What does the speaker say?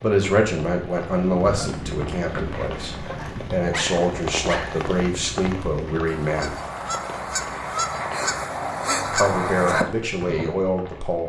But his regiment went unmolested to a camping place, and its soldiers slept the brave sleep of weary men. Carver Bear habitually oiled the pole